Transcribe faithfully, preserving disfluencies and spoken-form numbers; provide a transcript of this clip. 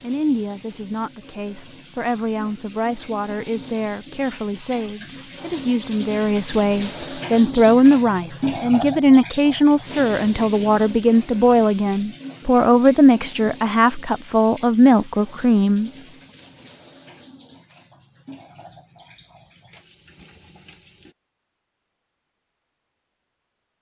In India, this is not the case, for every ounce of rice water is there, carefully saved. It is used in various ways. Then throw in the rice, and give it an occasional stir until the water begins to boil again. Pour over the mixture a half cupful of milk or cream.